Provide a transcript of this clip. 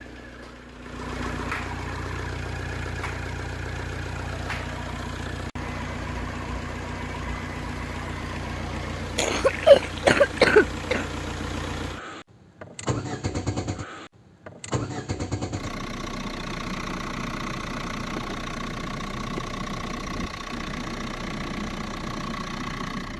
(no speech)